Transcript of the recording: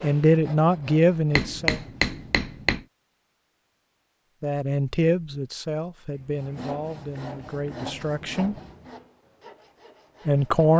And did it not give in itself that Antibes itself had been involved in the Great Destruction? And Corinth